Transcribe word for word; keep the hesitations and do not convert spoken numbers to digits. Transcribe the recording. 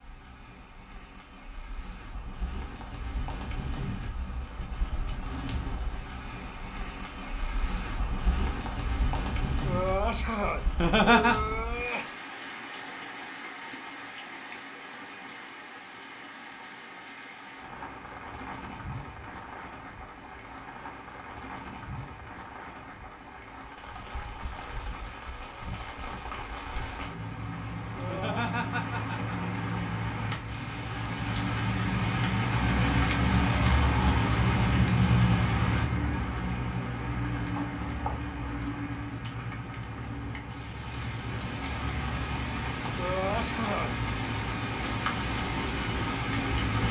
Uh, shot. Uh, uh, shot.